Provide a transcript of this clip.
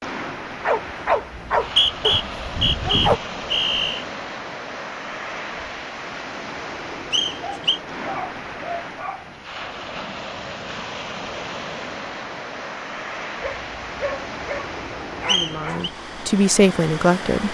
To be safely neglected.